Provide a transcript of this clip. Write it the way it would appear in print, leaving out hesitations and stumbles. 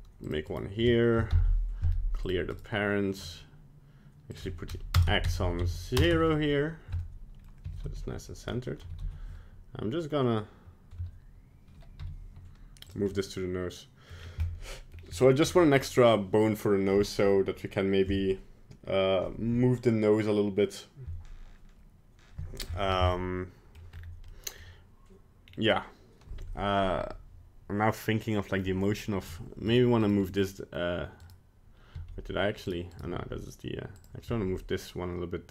make one here, clear the parents, actually put the X on 0 here, so it's nice and centered. I'm just gonna move this to the nose. So I just want an extra bone for the nose so that we can maybe move the nose a little bit. Yeah. I'm now thinking of like the emotion of maybe want to move this. What did I actually? Oh no, this is the. I actually want to move this one a little bit